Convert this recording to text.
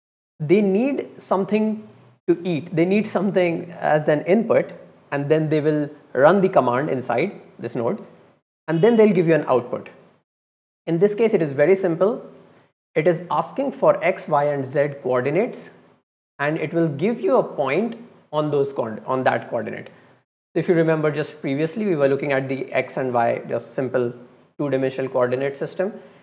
they need something to eat. They need something as an input, and then they will run the command inside this node, and then they'll give you an output. In this case, it is very simple. It is asking for X, Y, and Z coordinates, and it will give you a point on that coordinate. If you remember, just previously we were looking at the X and Y, just simple two-dimensional coordinate system.